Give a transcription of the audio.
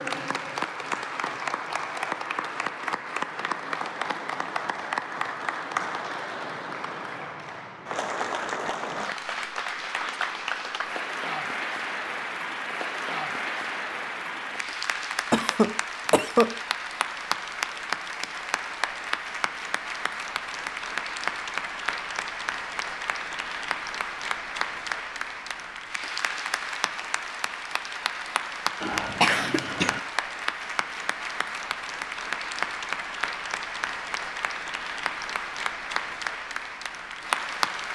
(no speech)